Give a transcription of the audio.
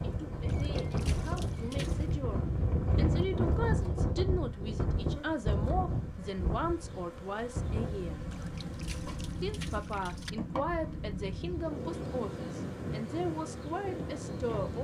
They help to make the journey, and the little cousins did not visit each other more than once or twice a year. Since Papa inquired at the Hingham post office, and there was quite a stir